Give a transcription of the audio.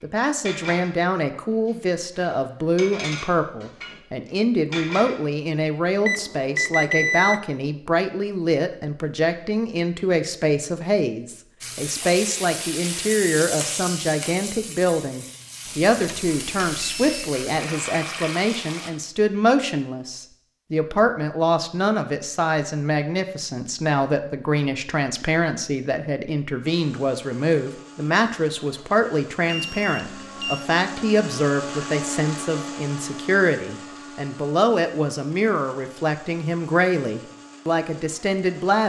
The passage ran down a cool vista of blue and purple and ended remotely in a railed space like a balcony brightly lit and projecting into a space of haze, a space like the interior of some gigantic building. The other two turned swiftly at his exclamation and stood motionless. The apartment lost none of its size and magnificence now that the greenish transparency that had intervened was removed. The mattress was partly transparent, a fact he observed with a sense of insecurity, and below it was a mirror reflecting him grayly, like a distended bladder.